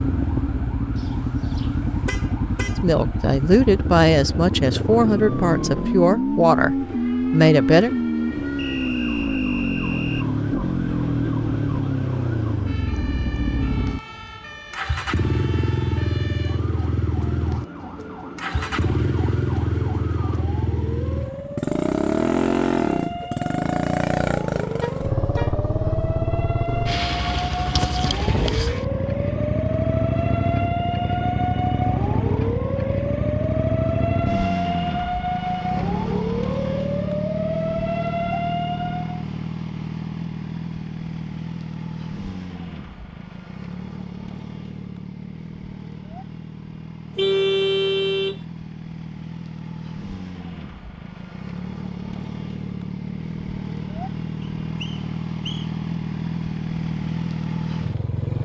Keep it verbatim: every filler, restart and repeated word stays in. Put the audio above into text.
Milk diluted by as much as four hundred parts of pure water made a better